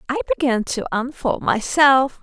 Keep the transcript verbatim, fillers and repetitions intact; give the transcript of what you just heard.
I began to unfold myself